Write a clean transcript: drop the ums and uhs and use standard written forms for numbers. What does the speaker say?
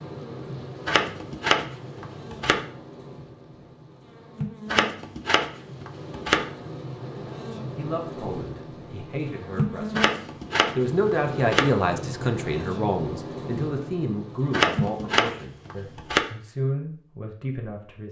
He loved Poland. He hated her aggressors. There was no doubt he idealized his country and her wrongs until the theme grew out of all proportion. And soon was deep enough to